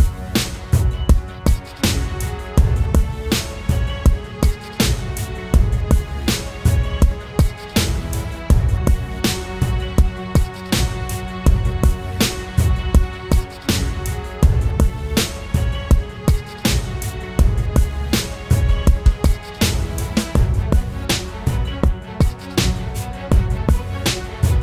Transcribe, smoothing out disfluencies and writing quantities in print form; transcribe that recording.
(no speech)